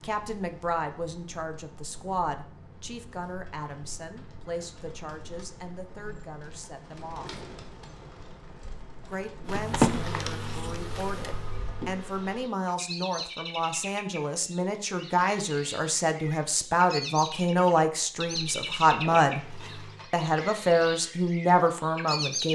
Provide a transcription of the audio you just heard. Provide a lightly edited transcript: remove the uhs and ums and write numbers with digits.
Captain McBride was in charge of the squad. Chief Gunner Adamson placed the charges and the third gunner set them off. Great rents were reported, and for many miles north from Los Angeles, miniature geysers are said to have spouted volcano-like streams of hot mud. The head of affairs, who never for a moment gave